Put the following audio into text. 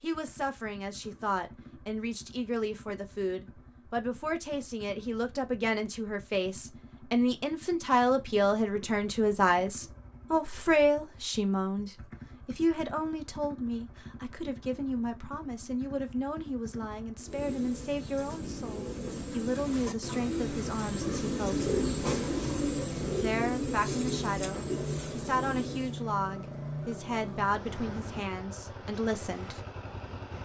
He was suffering, as she thought, and reached eagerly for the food. But before tasting it, he looked up again into her face, and the infantile appeal had returned to his eyes. "Oh, Frale," she moaned, "if you had only told me, I could have given you my promise, and you would have known he was lying and spared him and saved your own soul." He little knew the strength of his arms as he felt it. There, back in the shadow, he sat on a huge log, his head bowed between his hands, and listened.